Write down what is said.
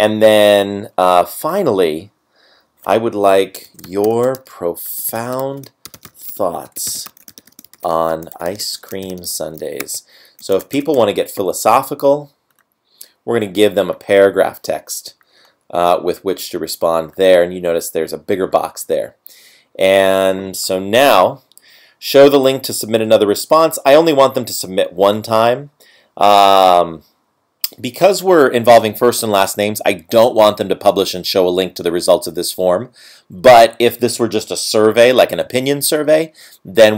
And then finally, I would like your profound thoughts on ice cream sundaes. So if people want to get philosophical, we're going to give them a paragraph text with which to respond there. And you notice there's a bigger box there. And so now, show the link to submit another response. I only want them to submit one time. Because we're involving first and last names, I don't want them to publish and show a link to the results of this form. But if this were just a survey, like an opinion survey, then